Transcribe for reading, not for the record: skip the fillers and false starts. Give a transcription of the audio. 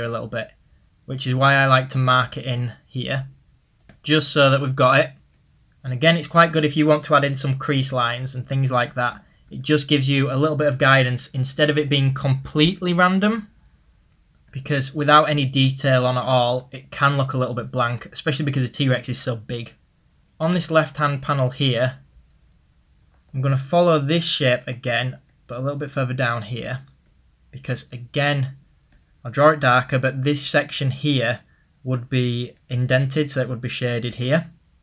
a little bit, which is why I like to mark it in here, just so that we've got it. And again, it's quite good if you want to add in some crease lines and things like that. It just gives you a little bit of guidance instead of it being completely random, because without any detail on at all, it can look a little bit blank, especially because the T-Rex is so big. On this left-hand panel here, I'm going to follow this shape again, but a little bit further down here, because again, I'll draw it darker, but this section here would be indented, so it would be shaded here.